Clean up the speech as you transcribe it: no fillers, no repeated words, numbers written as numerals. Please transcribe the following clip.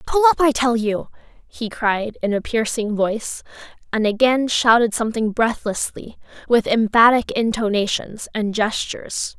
"Pull up, I tell you!" he cried in a piercing voice, and again shouted something breathlessly, with emphatic intonations and gestures.